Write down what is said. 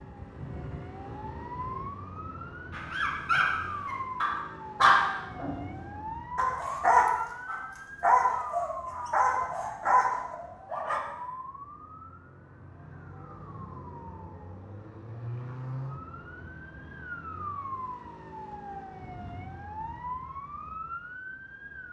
(no speech)